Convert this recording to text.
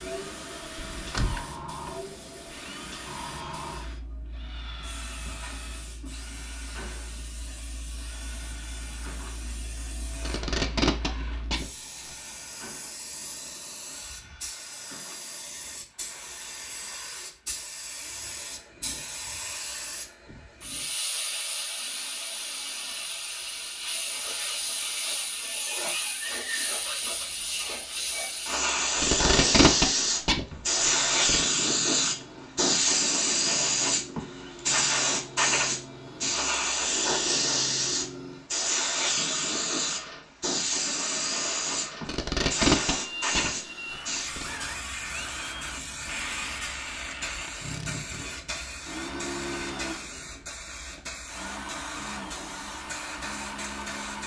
(no speech)